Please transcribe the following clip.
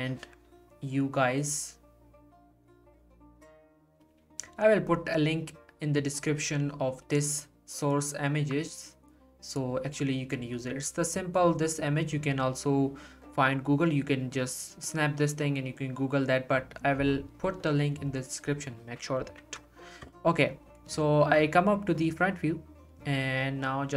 and you guys. I will put a link in the description of this source images, so actually you can use it. It's the simple this image. You can also find Google, you can just snap this thing and you can Google that, but I will put the link in the description, make sure that. Okay, so I come up to the front view and now just